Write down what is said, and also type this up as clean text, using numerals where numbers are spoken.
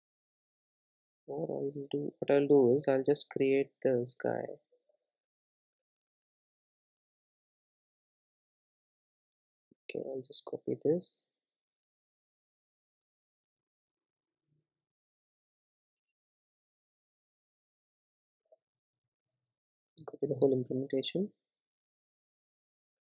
What I'll do is I'll just create this guy. Okay, I'll just copy this. Copy the whole implementation.